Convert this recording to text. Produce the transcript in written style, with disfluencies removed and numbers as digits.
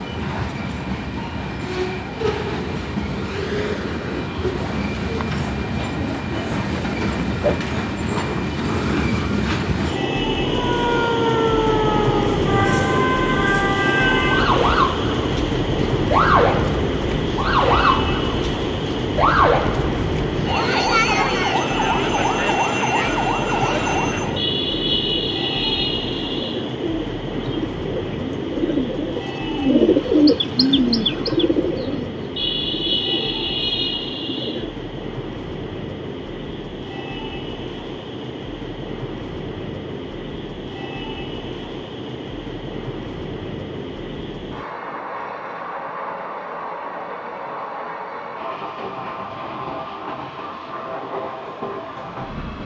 (no speech)